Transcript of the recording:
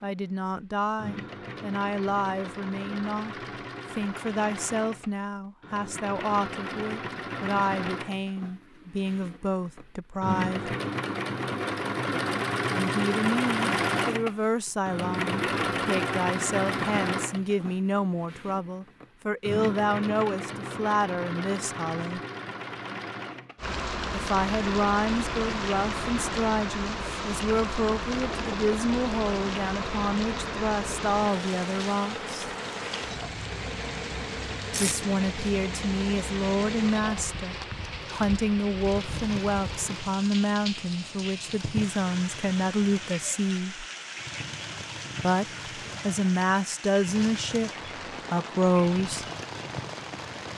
I did not die, and I alive remain not. Think for thyself now, hast thou aught of wit, that I retain, being of both deprived? And he to me, for the reverse I long. Take thyself hence, and give me no more trouble, for ill thou knowest to flatter in this hollow. If I had rhymes both rough and stridulous, as were appropriate to the dismal hole down upon which thrust all the other rocks, this one appeared to me as lord and master, hunting the wolf and whelps upon the mountain for which the Pisons Carnataluca see. But, as a mast does in a ship, uprose.